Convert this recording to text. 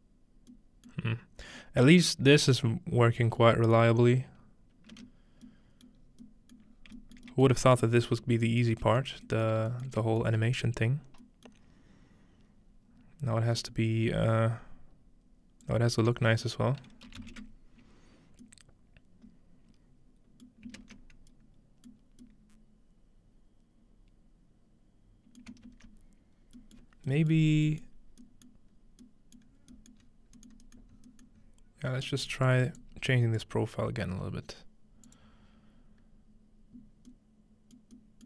At least this is working quite reliably. Who would have thought that this would be the easy part, the whole animation thing. Now it has to be, now it has to look nice as well. Maybe, yeah, let's just try changing this profile again a little bit.